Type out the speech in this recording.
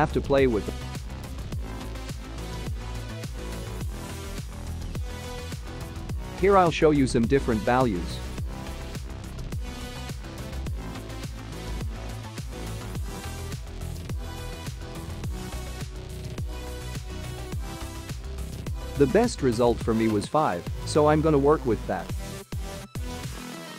have to play with. Here I'll show you some different values. The best result for me was 5, so I'm gonna work with that.